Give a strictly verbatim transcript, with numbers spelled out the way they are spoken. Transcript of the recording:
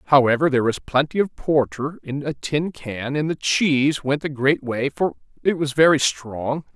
However, there was plenty of porter in a tin can, and the cheese went the great way, for it was very strong.